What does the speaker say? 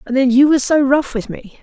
And then you were so rough with me.